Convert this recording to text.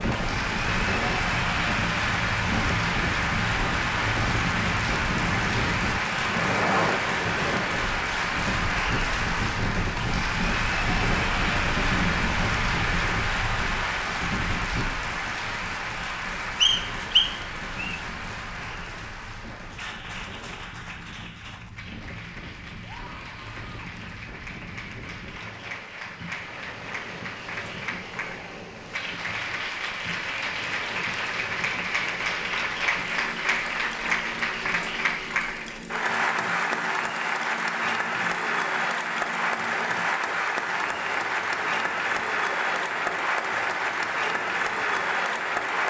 (no speech)